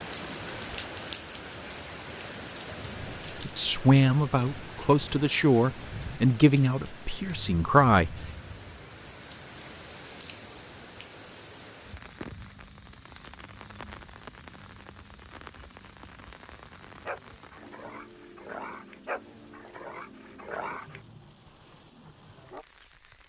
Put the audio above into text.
It swam about close to the shore, and giving out a piercing cry.